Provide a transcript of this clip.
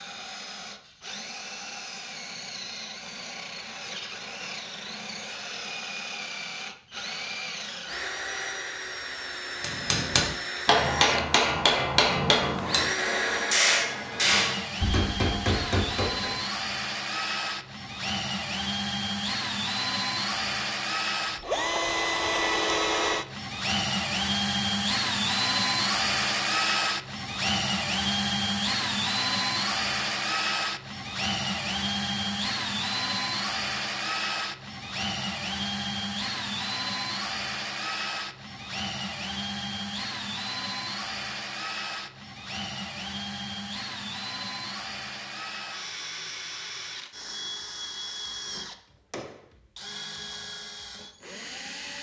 (no speech)